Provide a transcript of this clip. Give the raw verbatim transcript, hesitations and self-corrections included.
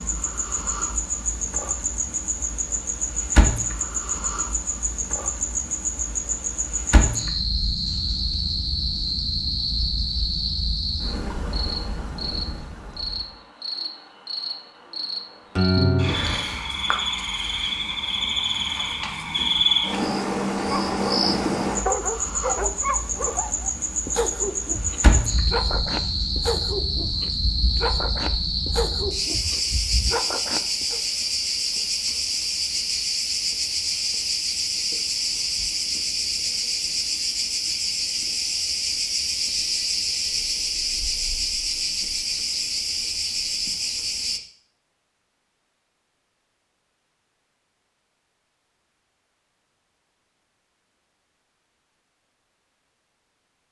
(no speech)